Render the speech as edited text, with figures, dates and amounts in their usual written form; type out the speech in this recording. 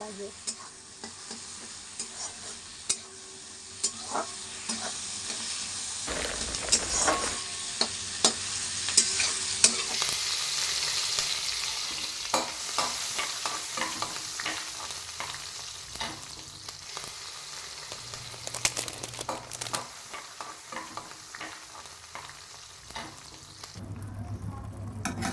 (no speech)